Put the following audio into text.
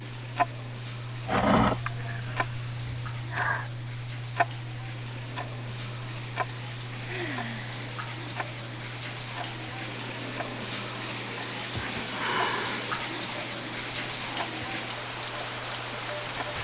(no speech)